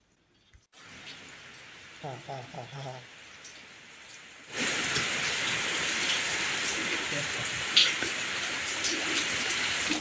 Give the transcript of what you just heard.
Ha ha ha ha ha. Yes, sir.